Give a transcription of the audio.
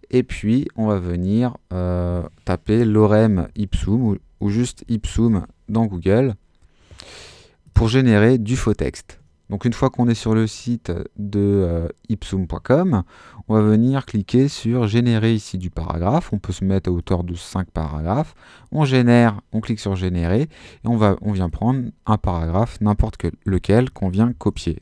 Et puis, on va venir taper lorem ipsum ou juste ipsum dans Google pour générer du faux texte. Donc, une fois qu'on est sur le site de ipsum.com, on va venir cliquer sur générer ici du paragraphe. On peut se mettre à hauteur de 5 paragraphes. On génère, on clique sur générer et on vient prendre un paragraphe, n'importe lequel qu'on vient copier.